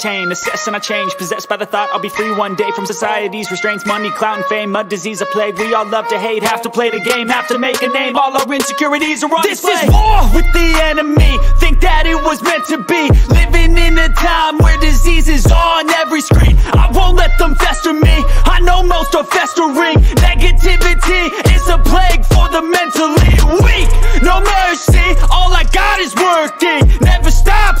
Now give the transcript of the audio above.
Assess and I change, possessed by the thought I'll be free one day from society's restraints. Money, clout and fame, a disease, a plague. We all love to hate, have to play the game, have to make a name. All our insecurities are on display. This is war with the enemy, think that it was meant to be. Living in a time where disease is on every screen. I won't let them fester me, I know most are festering. Negativity is a plague for the mentally weak. No mercy, all I got is working. Never stop